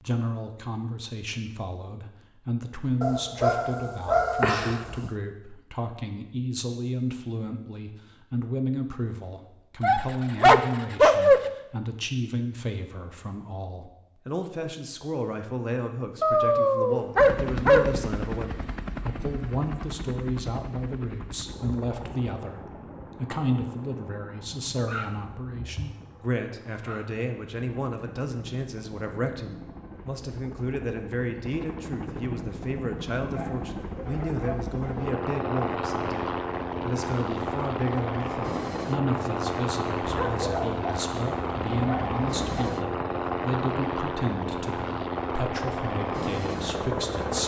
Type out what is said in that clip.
General conversation followed, and the twins drifted about from group to group, talking easily and fluently, and winning approval, compelling admiration, and achieving favor from all. An old-fashioned squirrel rifle lay on hooks projecting from the wall, but there was no other sign of a weapon. I pulled one of the stories out by the roots and left the other, a kind of literary cesarean operation. Grant, after a day in which any one of a dozen chances would have wrecked him, must have concluded that in very deed and truth he was the favorite child of fortune. We knew that it was going to be a big war someday, but it's going to be far bigger than we thought. None of these visitors was at ease, but being honest people, they didn't pretend to be. Petrified gaze fixed itself